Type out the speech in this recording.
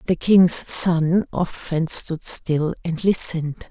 The king's son often stood still and listened.